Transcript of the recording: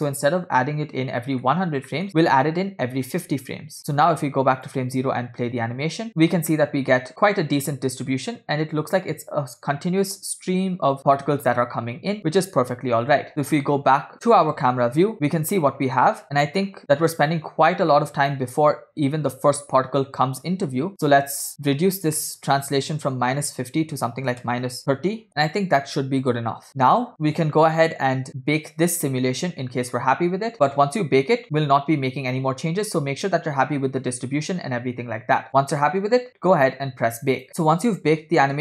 So instead of adding it in every 100 frames, we'll add it in every 50 frames. So now if we go back to frame 0 and play the animation, we can see that we get quite a decent distribution, and it looks like it's a continuous stream of particles that are coming in, which is perfectly all right. So if we go back to our camera view, we can see what we have, and I think that we're spending quite a lot of time before even the first particle comes into view. So let's reduce this translation from -50 to something like -30, and I think that should be good enough. Now we can go ahead and bake this simulation in case we're happy with it, but once you bake it, we'll not be making any more changes, so make sure that you're happy with the distribution and everything like that. Once you're happy with it, go ahead and press bake. So once you've baked the animation